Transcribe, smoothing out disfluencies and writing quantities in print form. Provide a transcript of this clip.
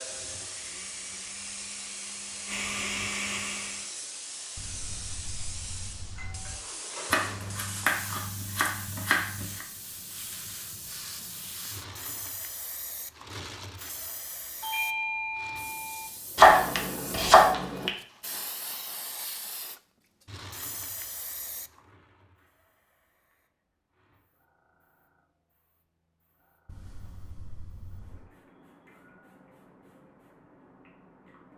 (no speech)